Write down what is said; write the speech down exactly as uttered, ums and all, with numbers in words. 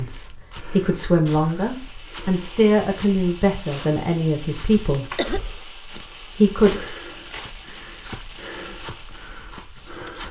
He could swim longer and steer a canoe better than any of his people. He could